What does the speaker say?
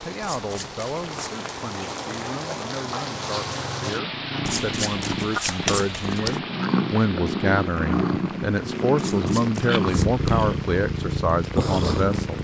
Hey out, old fellow. There's plenty of tea room. I know you're in the darkness here, said one of the group encouragingly. Wind was gathering, and its force was momentarily more powerfully exercised upon the vessel.